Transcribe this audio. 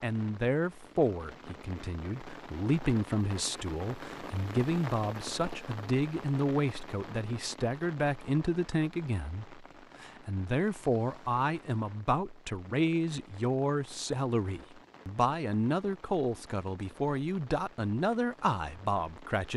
And therefore," he continued, leaping from his stool, and giving Bob such a dig in the waistcoat that he staggered back into the tank again, "and therefore I am about to raise your salary. Buy another coal scuttle before you dot another I, Bob Cratchit."